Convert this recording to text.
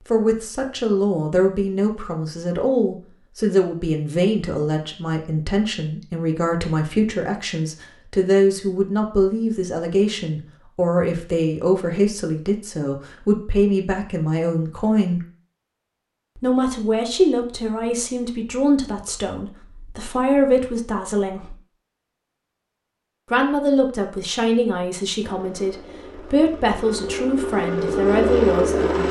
For with such a law there would be no promises at all, since it would be in vain to allege my intention in regard to my future actions to those who would not believe this allegation, or if they over hastily did so, would pay me back in my own coin. No matter where she looked, her eyes seemed to be drawn to that stone. The fire of it was dazzling. Grandmother looked up with shining eyes as she commented, "Bert Bethel's a true friend if there ever was."